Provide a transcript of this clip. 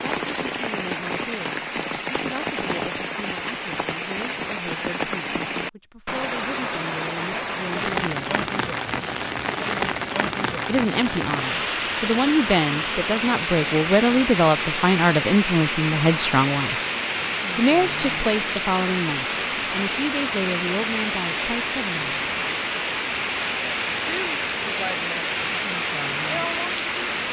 That's the picture you may want here. You should also be able to see more accurately his or her bird feet, which before were hidden somewhere in this strange material. It is an empty arm, for the one who bends but does not break will readily develop the fine art of influencing the headstrong one. The marriage took place the following night, and a few days later the old man died quite suddenly.